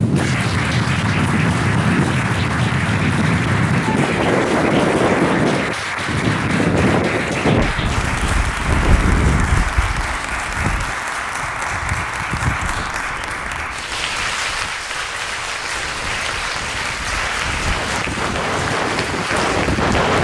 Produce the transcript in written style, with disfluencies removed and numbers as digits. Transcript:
(no speech)